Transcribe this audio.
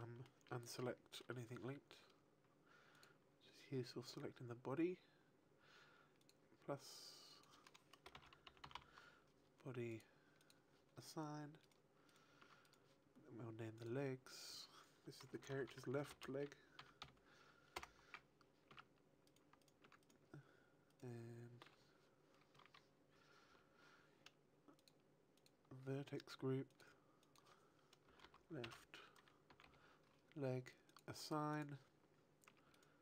and select anything linked. Just useful selecting the body plus body assign. Then we'll name the legs. This is the character's left leg. And vertex group, left leg assign,